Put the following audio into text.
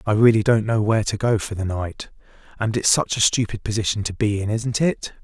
I really don't know where to go for the night. And it's such a stupid position to be in, isn't it?